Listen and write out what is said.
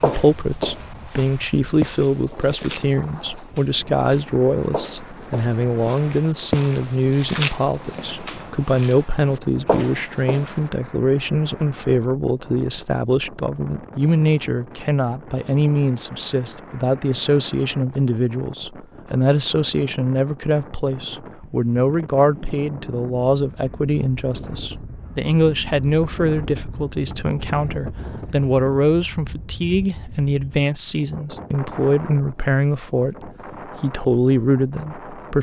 pulpits being chiefly filled with Presbyterians or disguised Royalists, and having long been the scene of news and politics, could by no penalties be restrained from declarations unfavorable to the established government. Human nature cannot by any means subsist without the association of individuals, and that association never could have place were no regard paid to the laws of equity and justice. The English had no further difficulties to encounter than what arose from fatigue and the advanced seasons employed in repairing the fort. He totally routed them.